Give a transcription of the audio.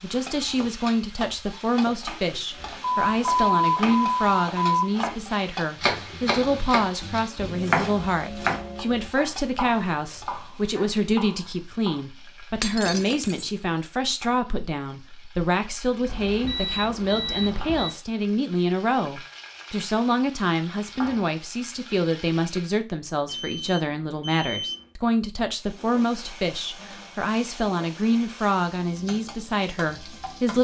Just as she was going to touch the foremost fish, her eyes fell on a green frog on his knees beside her. His little paws crossed over his little heart. She went first to the cow-house, which it was her duty to keep clean, but to her amazement she found fresh straw put down, the racks filled with hay, the cows milked, and the pails standing neatly in a row. After so long a time, husband and wife ceased to feel that they must exert themselves for each other in little matters. Going to touch the foremost fish, her eyes fell on a green frog on his knees beside her. His little